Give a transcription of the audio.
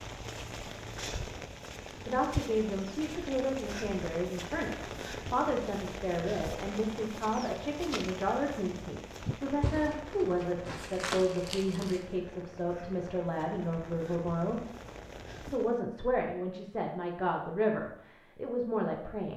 The doctor gave them 2 potatoes and cranberries and turnips. Father sent a spare rib, and Mrs. Todd a chicken and a jar of meat cake. Rebecca, who was it that sold the 300 cakes of soap to Mr. Ladd in North Riverboro? It wasn't swearing when she said, "My God, the river." It was more like praying.